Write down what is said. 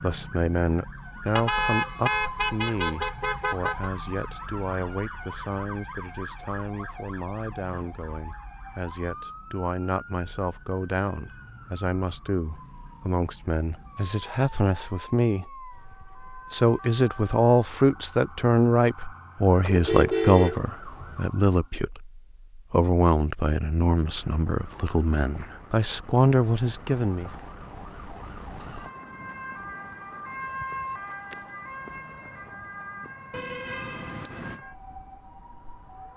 Thus may men now come up to me, for as yet do I await the signs that it is time for my down going. As yet do I not myself go down, as I must do, amongst men. As it happeneth with me, so is it with all fruits that turn ripe. Or he is like Gulliver at Lilliput, overwhelmed by an enormous number of little men. I squander what is given me.